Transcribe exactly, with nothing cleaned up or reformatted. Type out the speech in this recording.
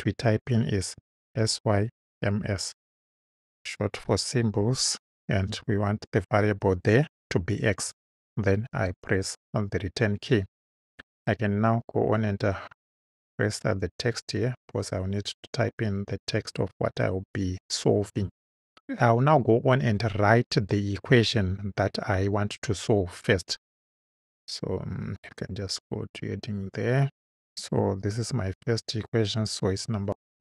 we type in is S Y M S, short for symbols, and we want the variable there to be X. Then I press on the return key. I can now go on and uh, press uh, the text here, because I will need to type in the text of what I will be solving. I will now go on and write the equation that I want to solve first. So um, you can just go to heading there. So this is my first equation, so it's number